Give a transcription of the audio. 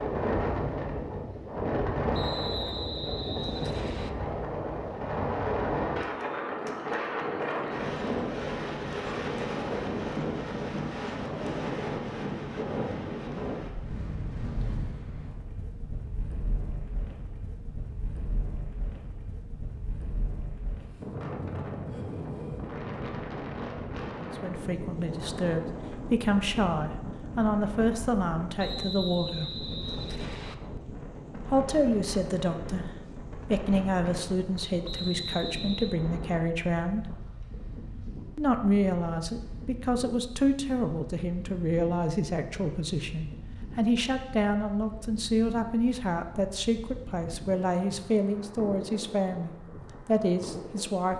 When frequently disturbed, become shy, and on the first alarm take to the water. "I'll tell you," said the doctor, beckoning over Sluden's head to his coachman to bring the carriage round. Not realise it, because it was too terrible to him to realise his actual position, and he shut down and locked and sealed up in his heart that secret place where lay his feelings towards his family, that is, his wife,